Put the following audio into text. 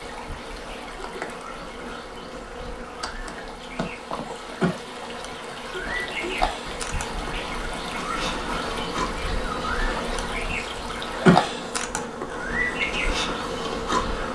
(no speech)